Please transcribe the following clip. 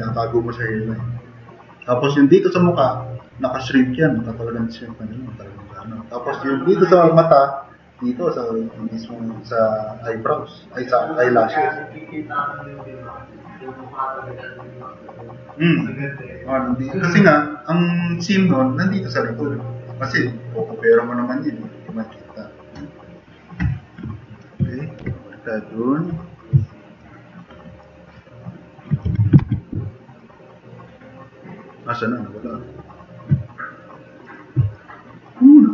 Nakatago mo sa iyo. Tapos yung dito sa mukha, naka-shrink yan. Talagang shrink na yun. Tapos yung dito sa mata, dito sa mismo sa eyebrows, ay sa eyelashes. Kasi nga, ang SIM nun, nandito sa likod. Kasi, pupupera mo naman yun. Hindi makita. Okay, basta dun. Asa na? Wala.